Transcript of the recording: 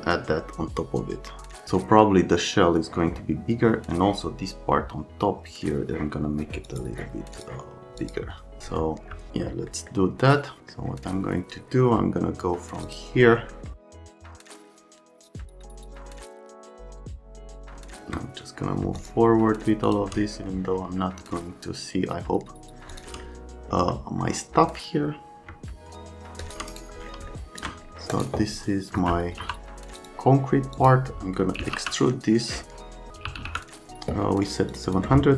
add that on top of it. So probably the shell is going to be bigger, and also this part on top here, they're gonna make it a little bit bigger. So yeah, let's do that. So what I'm going to do, I'm gonna go from here. I'm just gonna move forward with all of this, even though I'm not going to see, I hope, my stuff here. So this is my concrete part. I'm gonna extrude this. We set 700.